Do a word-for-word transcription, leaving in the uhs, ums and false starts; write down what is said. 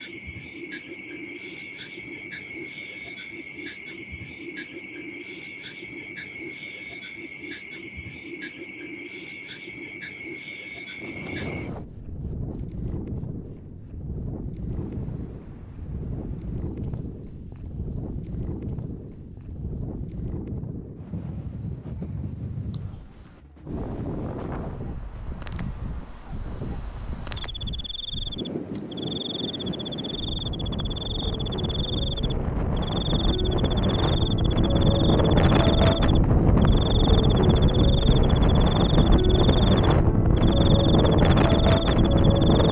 (no speech)